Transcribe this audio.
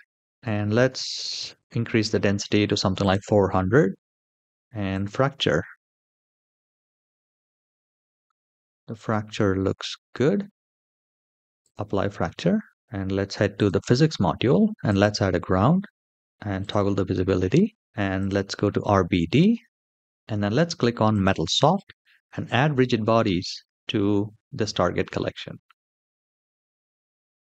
And let's increase the density to something like 400 and fracture. The fracture looks good. Apply fracture, and let's head to the physics module and let's add a ground and toggle the visibility, and let's go to RBD, and then let's click on Metal Soft and add rigid bodies to this target collection.